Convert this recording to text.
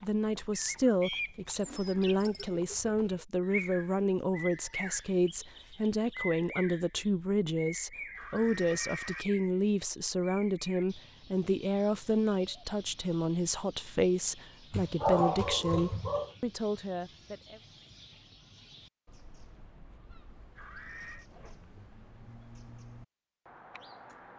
The night was still, except for the melancholy sound of the river running over its cascades and echoing under the 2 bridges. Odors of decaying leaves surrounded him, and the air of the night touched him on his hot face like a benediction. He told her that